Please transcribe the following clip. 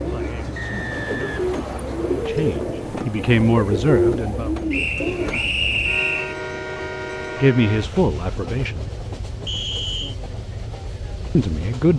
Changed. He became more reserved and gave me his full approbation. To me, a good